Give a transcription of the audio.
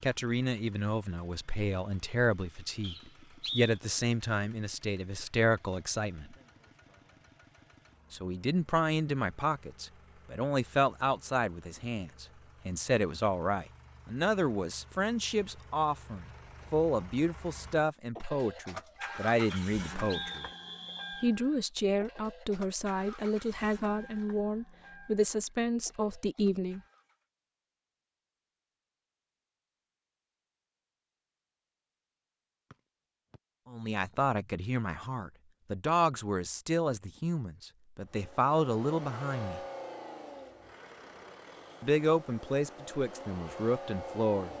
Katerina Ivanovna was pale and terribly fatigued, yet at the same time in a state of hysterical excitement. So he didn't pry into my pockets, but only felt outside with his hands, and said it was all right. Another was Friendship's Offering, full of beautiful stuff and poetry, but I didn't read the poetry. He drew his chair up to her side, a little haggard and worn with the suspense of the evening. Only I thought I could hear my heart. The dogs were as still as the humans, but they followed a little behind me. The big open place betwixt them was roofed and floored,